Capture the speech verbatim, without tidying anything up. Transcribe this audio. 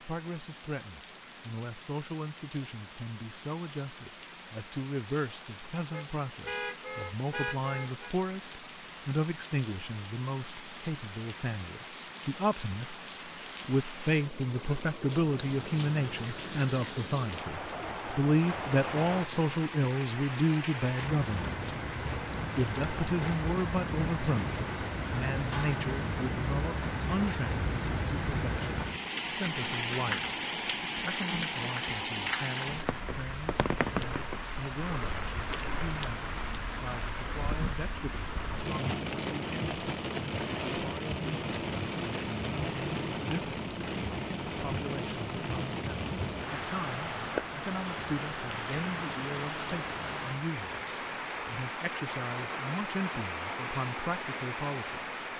Progress is threatened unless social institutions can be so adjusted as to reverse the present process of multiplying the poorest and of extinguishing the most capable families. The optimists, with faith in the perfectibility of human nature and of society, believe that all social ills were due to bad government. If despotism were but overthrown, man's nature would develop untrammeled to perfection. Sympathy widens. Economic wants include family, friends, and, in a growing measure, humanity, while the supply of vegetable food promises to be ample, the supply of mineral food may continue difficult as population becomes absolute. At times, economic students have gained the ear of statesmen and rulers, and have exercised much influence upon practical politics.